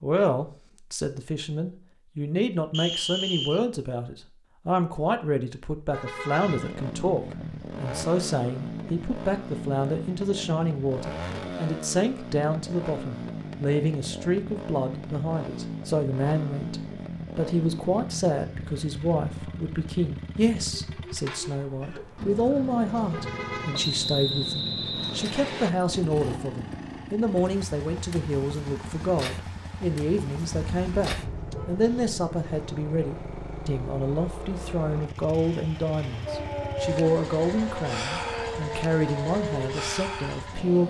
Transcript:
"Well," said the fisherman, "you need not make so many words about it. I am quite ready to put back a flounder that can talk." And so saying, he put back the flounder into the shining water, and it sank down to the bottom, leaving a streak of blood behind it. So the man went. But he was quite sad because his wife would be king. "Yes," said Snow White, "with all my heart." And she stayed with them. She kept the house in order for them. In the mornings they went to the hills and looked for gold. In the evenings they came back, and then their supper had to be ready. Sitting on a lofty throne of gold and diamonds, she wore a golden crown and carried in one hand a sceptre of pure